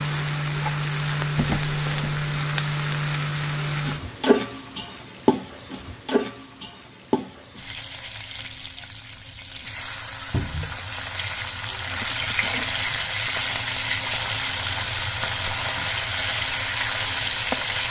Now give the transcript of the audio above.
(no speech)